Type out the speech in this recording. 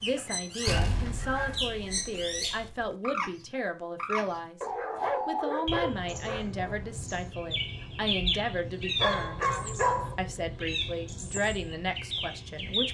This idea, consolatory in theory, I felt would be terrible if realized. With all my might, I endeavored to stifle it. I endeavored to be firm. I said briefly, dreading the next question, which